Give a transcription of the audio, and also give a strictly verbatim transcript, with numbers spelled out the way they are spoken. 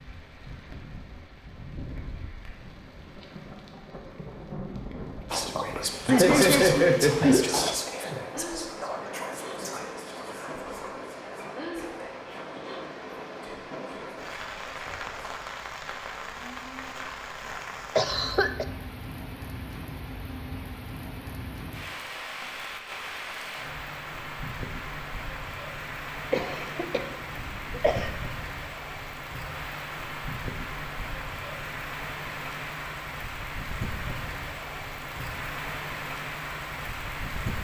(no speech)